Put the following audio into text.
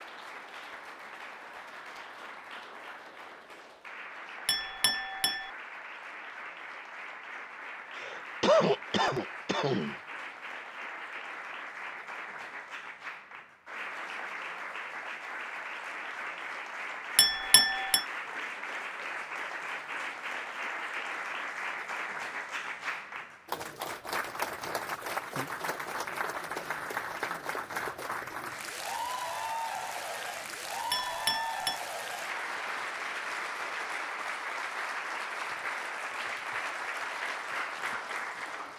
(no speech)